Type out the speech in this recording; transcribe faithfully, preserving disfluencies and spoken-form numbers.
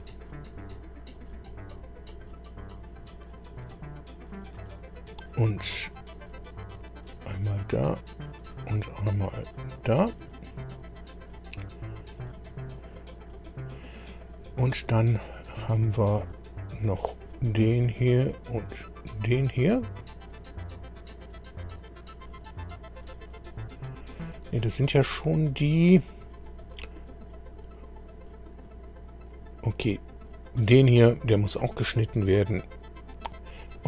Und einmal da und einmal da. Und dann haben wir noch den hier und den hier. Ne, das sind ja schon die... Okay, den hier, der muss auch geschnitten werden.